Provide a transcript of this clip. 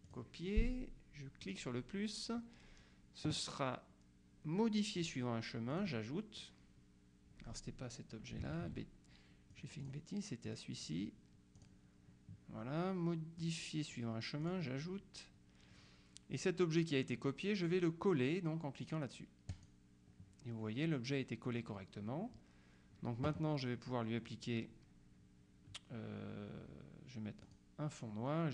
Copier, je clique sur le plus, ce sera modifié suivant un chemin, j'ajoute. Alors c'était pas cet objet-là, j'ai fait une bêtise, c'était à celui-ci. Voilà, modifier suivant un chemin, j'ajoute. Et cet objet qui a été copié, je vais le coller donc en cliquant là-dessus. Et vous voyez, l'objet a été collé correctement. Donc maintenant, je vais pouvoir lui appliquer, je vais mettre un fond noir.